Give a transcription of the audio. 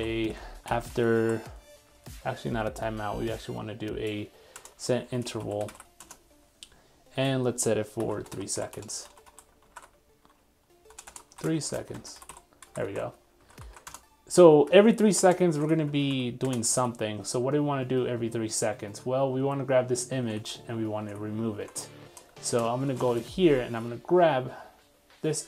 after, actually not a timeout, we actually want to do a set interval, and let's set it for 3 seconds. 3 seconds. There we go. So every 3 seconds we're going to be doing something. So what do we want to do every 3 seconds? Well, we want to grab this image and we want to remove it. So I'm going to go here and I'm going to grab this